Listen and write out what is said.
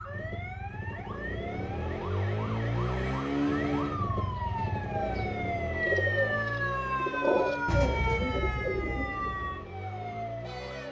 (no speech)